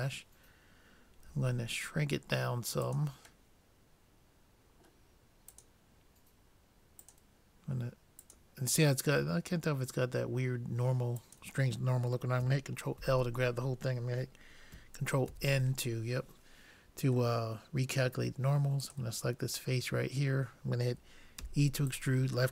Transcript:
I'm going to shrink it down some. And see how it's got, I can't tell if it's got that weird normal, strange normal look. And I'm going to hit Control L to grab the whole thing. I'm going to hit Control N to recalculate the normals. I'm going to select this face right here. I'm going to hit E to extrude, left